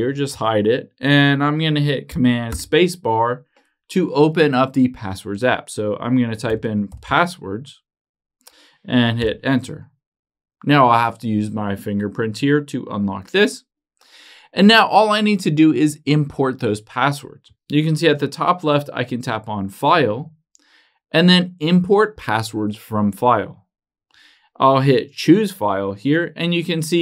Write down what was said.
Here, just hide it. And I'm going to hit Command Spacebar to open up the Passwords app. So I'm going to type in passwords and hit enter. Now I'll have to use my fingerprint here to unlock this. And now all I need to do is import those passwords. You can see at the top left, I can tap on File and then Import Passwords from File. I'll hit Choose File here, and you can see